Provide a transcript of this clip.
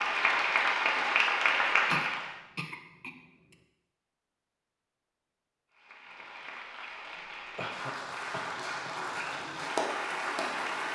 (no speech)